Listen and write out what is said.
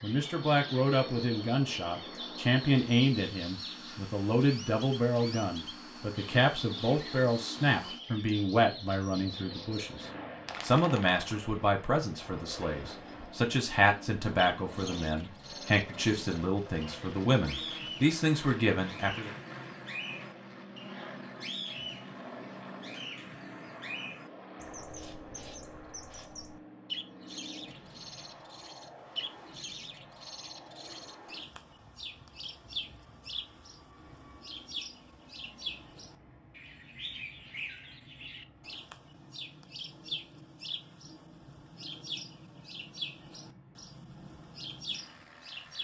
When Mr. Black rode up within gunshot, Champion aimed at him with a loaded double-barrel gun, but the caps of both barrels snapped from being wet by running through the bushes. Some of the masters would buy presents for the slaves, such as hats and tobacco for the men, handkerchiefs and little things for the women. These things were given after